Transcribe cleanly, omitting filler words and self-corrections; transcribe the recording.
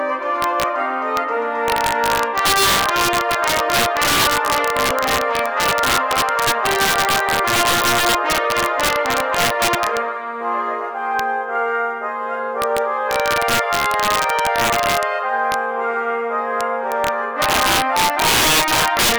(no speech)